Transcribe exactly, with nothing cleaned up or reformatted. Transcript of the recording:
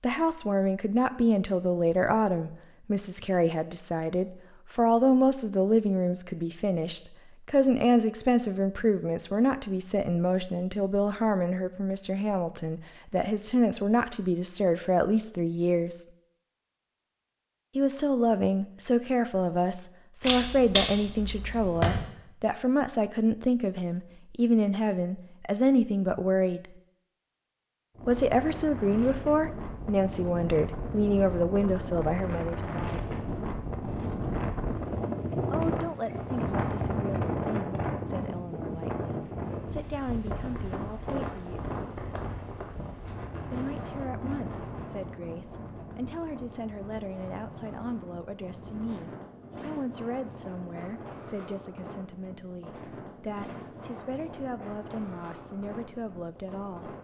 The housewarming could not be until the later autumn, Missus Carey had decided, for although most of the living rooms could be finished, Cousin Anne's expensive improvements were not to be set in motion until Bill Harmon heard from Mister Hamilton that his tenants were not to be disturbed for at least three years. He was so loving, so careful of us, so afraid that anything should trouble us, that for months I couldn't think of him, even in heaven, as anything but worried. Was it ever so green before? Nancy wondered, leaning over the windowsill by her mother's side. Oh, don't let's think about disagreeable things, said Eleanor lightly. Sit down and be comfy and I'll play for you. Then write to her at once, said Grace, and tell her to send her letter in an outside envelope addressed to me. I once read somewhere, said Jessica sentimentally, that "'tis better to have loved and lost than never to have loved at all."